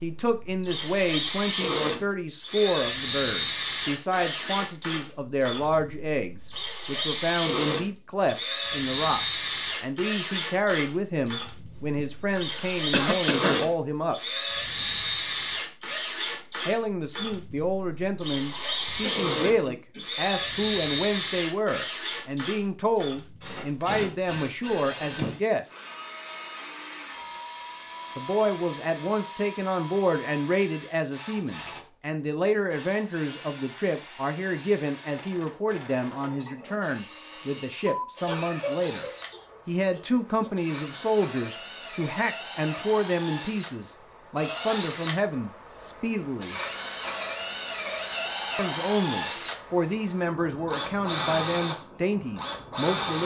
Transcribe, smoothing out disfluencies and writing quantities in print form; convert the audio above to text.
He took in this way 20 or 30 score of the birds, besides quantities of their large eggs, which were found in deep clefts in the rock. And these he carried with him when his friends came in the morning to haul him up. Hailing the sloop, the older gentleman, speaking Gaelic, asked who and whence they were, and being told, invited them ashore as his guests. The boy was at once taken on board and rated as a seaman, and the later adventures of the trip are here given as he reported them on his return with the ship some months later. He had 2 companies of soldiers who hacked and tore them in pieces, like thunder from heaven, speedily. Only, for these members were accounted by them dainties, most